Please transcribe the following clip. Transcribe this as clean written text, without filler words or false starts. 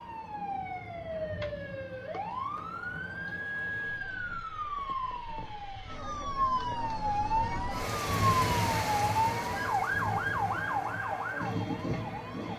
(no speech)